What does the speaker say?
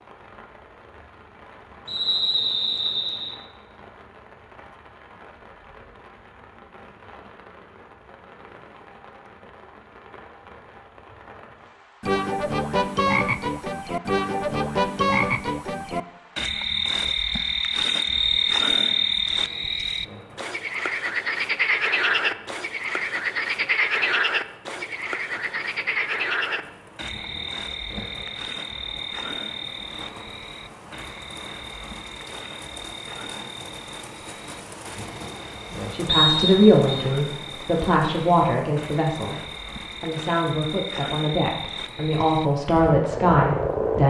She passed to the real engine, the plash of water against the vessel, and the sound of her footstep on the deck, and the awful starlit sky.